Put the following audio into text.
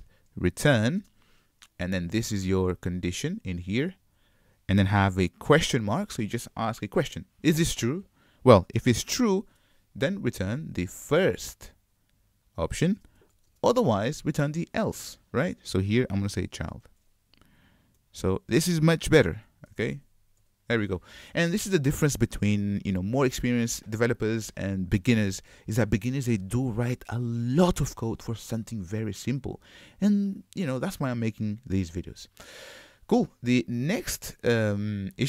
return, and then this is your condition in here, and then have a question mark. So you just ask a question. Is this true? Well, if it's true, then return the first option. Otherwise, return the else, right? So here I'm going to say child. So this is much better, okay? There we go. And this is the difference between, more experienced developers and beginners, is that beginners, they do write a lot of code for something very simple. And, that's why I'm making these videos. Cool. The next issue